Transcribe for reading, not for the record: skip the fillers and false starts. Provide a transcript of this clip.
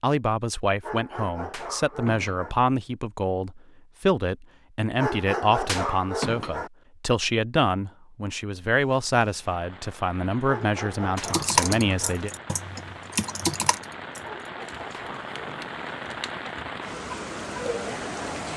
Ali Baba's wife went home, set the measure upon the heap of gold, filled it, and emptied it often upon the sofa, till she had done, when she was very well satisfied to find the number of measures amounting to so many as they did.